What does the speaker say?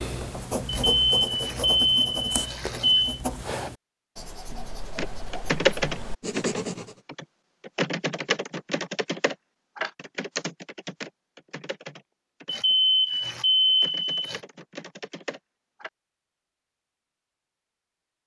(no speech)